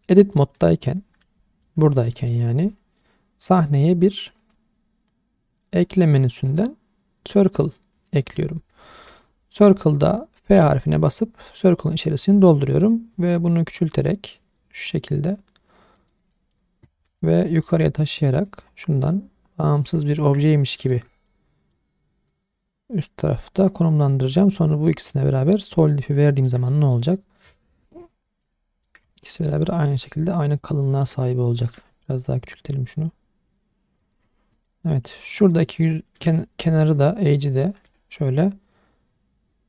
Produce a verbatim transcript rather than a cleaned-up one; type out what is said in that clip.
edit moddayken, buradayken yani sahneye bir ekle menüsünden circle ekliyorum. Circle'da F harfine basıp circle'ın içerisini dolduruyorum ve bunu küçülterek şu şekilde ve yukarıya taşıyarak şundan bağımsız bir objeymiş gibi üst tarafta konumlandıracağım. Sonra bu ikisine beraber sol diff'i verdiğim zaman ne olacak? İkisi beraber aynı şekilde aynı kalınlığa sahip olacak. Biraz daha küçültelim şunu. Evet, şuradaki ken kenarı da edge'i de şöyle